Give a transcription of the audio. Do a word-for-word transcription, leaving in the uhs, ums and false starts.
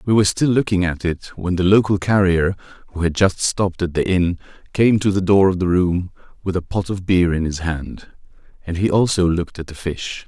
We were still looking at it when the local carrier, who had just stopped at the inn, came to the door of the room with a pot of beer in his hand, and he also looked at the fish.